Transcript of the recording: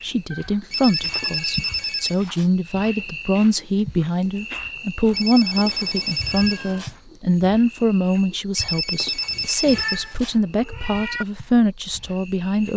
She did it in front, of course, so June divided the bronze heap behind her and pulled one half of it in front of her, and then for a moment she was helpless. The safe was put in the back part of a furniture store behind